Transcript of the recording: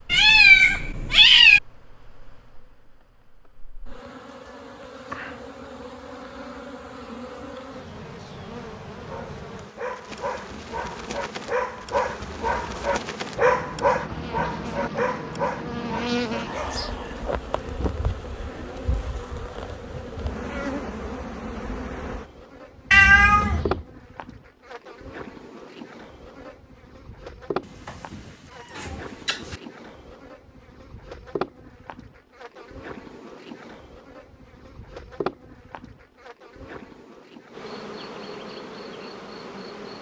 (no speech)